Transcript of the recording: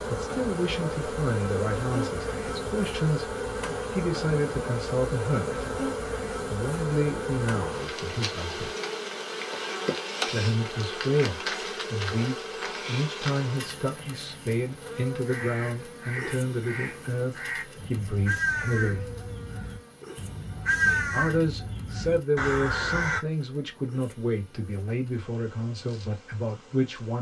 but still wishing to find the right answers to his questions, he decided to consult a hermit, widely renowned for his wisdom. The hermit was frail and weak, and each time he stuck his spade into the ground and turned a little earth, he breathed heavily. Others said there were some things which could not wait to be laid before a council, but about which one